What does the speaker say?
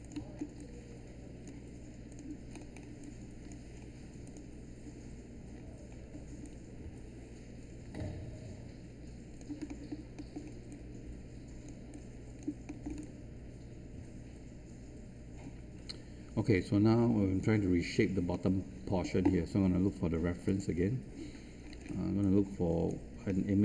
Okay, so now I'm trying to reshape the bottom portion here. So I'm going to look for the reference again. I'm going to look for an image